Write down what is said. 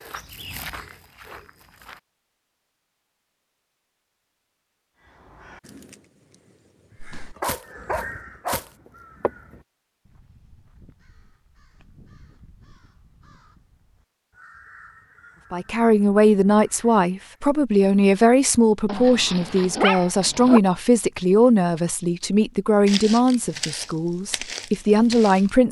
By carrying away the knight's wife, probably only a very small proportion of these girls are strong enough physically or nervously to meet the growing demands of the schools. If the underlying principle